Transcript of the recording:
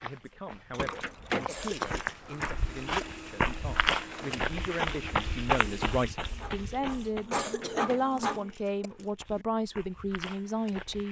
He had become, however, increasingly interested in literature and art, with his eager ambition to be known as a writer. Things ended, and the last one came, watched by Bryce with increasing anxiety.